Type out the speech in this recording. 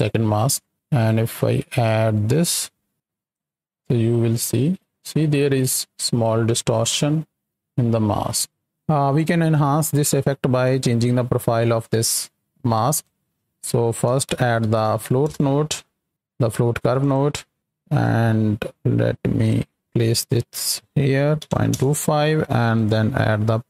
second mask, and if I add this, so you will see there is small distortion in the mask. We can enhance this effect by changing the profile of this mask. So first add the float node, the float curve node, and let me place this here 0.25, and then add the